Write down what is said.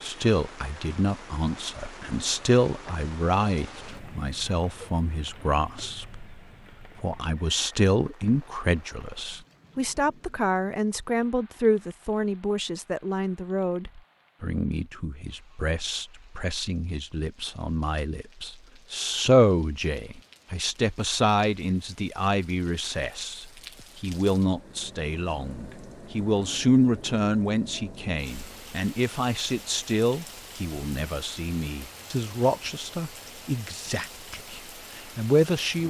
Still I did not answer, and still I writhed myself from his grasp, for I was still incredulous. We stopped the car and scrambled through the thorny bushes that lined the road. Bring me to his breast, pressing his lips on my lips. So, Jane. I step aside into the ivy recess. He will not stay long. He will soon return whence he came, and if I sit still, he will never see me. 'Tis Rochester? Exactly. And whether she